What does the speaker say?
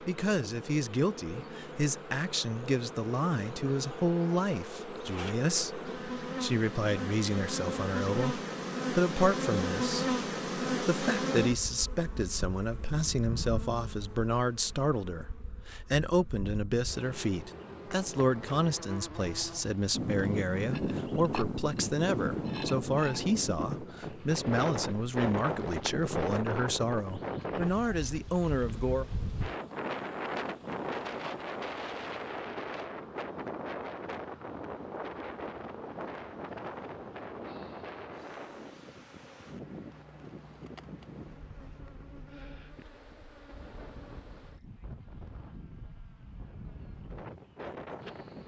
Because if he is guilty, his action gives the lie to his whole life, Julius," she replied, raising herself on her elbow. "But apart from this, the fact that he suspected someone of passing himself off as Bernard startled her, and opened an abyss at her feet." "That's Lord Conniston's place," said Miss Berengaria, more perplexed than ever. So far as he saw, Miss Malleson was remarkably cheerful under her sorrow. "Bernard is the owner of Gore